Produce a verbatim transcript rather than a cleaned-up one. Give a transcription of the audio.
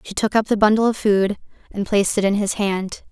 She took up the bundle of food and placed it in his hand.